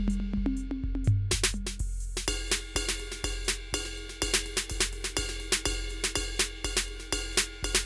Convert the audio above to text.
(no speech)